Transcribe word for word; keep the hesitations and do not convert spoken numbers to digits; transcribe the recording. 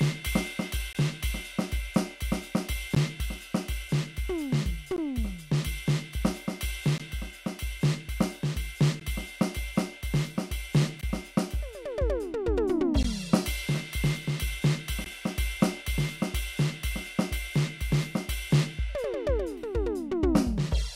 (no speech)